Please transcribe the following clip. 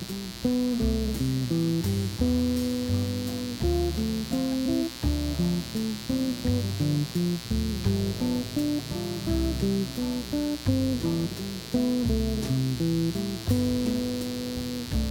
(no speech)